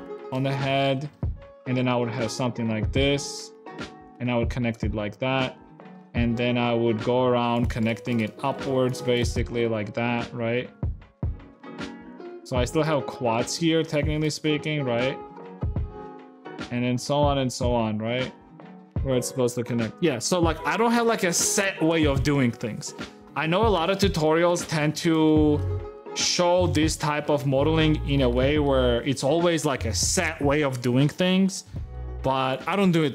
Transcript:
on the head, and then I would have something like this, and I would connect it like that, and then I would go around connecting it upwards, basically like that, right? So I still have quads here, technically speaking, right? And then so on, right? Where it's supposed to connect. Yeah, so like I don't have like a set way of doing things. I know a lot of tutorials tend to show this type of modeling in a way where it's always like a set way of doing things, but I don't do it